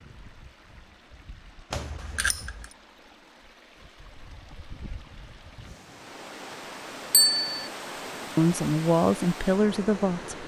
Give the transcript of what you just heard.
On the walls and pillars of the vault